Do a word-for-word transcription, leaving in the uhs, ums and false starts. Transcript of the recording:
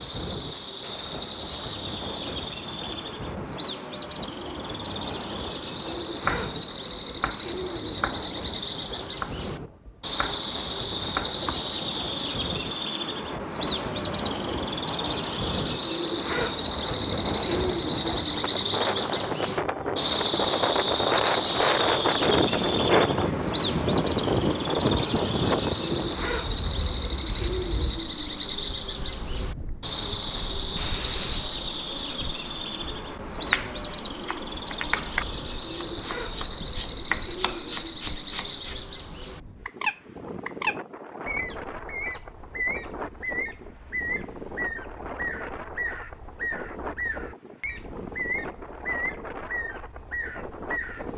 (no speech)